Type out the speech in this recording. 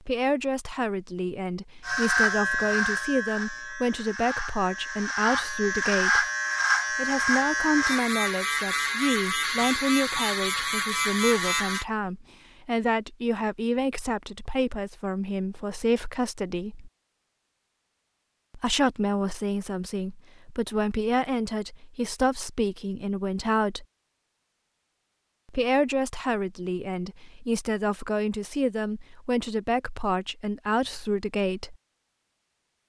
Pierre dressed hurriedly and, instead of going to see them, went to the back porch and out through the gate. It has now come to my knowledge that Yi lent him your carriage for his removal from town, and that you have even accepted papers from him for safe custody. A short man was saying something, but when Pierre entered, he stopped speaking and went out. Pierre dressed hurriedly and, instead of going to see them, went to the back porch and out through the gate.